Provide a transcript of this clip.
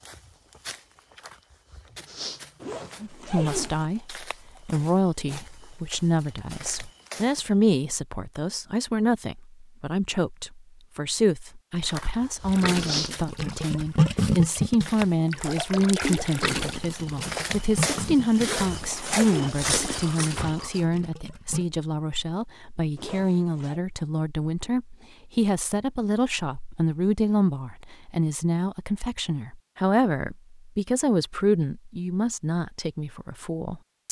who must die, and royalty, which never dies. And as for me, said Porthos, I swear nothing, but I'm choked. Forsooth, I shall pass all my life, thought D'Artagnan, in seeking for a man who is really contented with his lot. With his 1,600 francs, you remember the 1,600 francs he earned at the siege of La Rochelle by carrying a letter to Lord de Winter, he has set up a little shop on the Rue des Lombards, and is now a confectioner. However, because I was prudent, you must not take me for a fool.